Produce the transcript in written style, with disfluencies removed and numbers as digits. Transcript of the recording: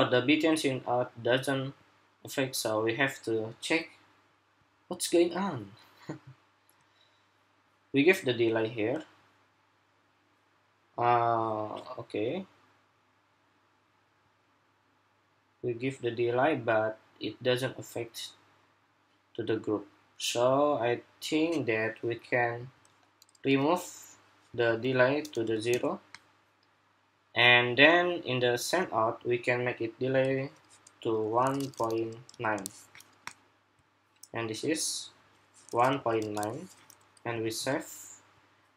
the bit tension out doesn't affect, so we have to check what's going on. We give the delay here. Okay, we give the delay, but it doesn't affect to the group. So I think that we can remove the delay to the 0, and then in the send out we can make it delay to 1.9, and this is 1.9, and we save,